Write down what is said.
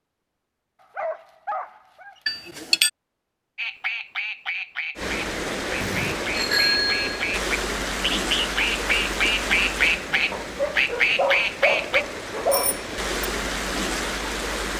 (no speech)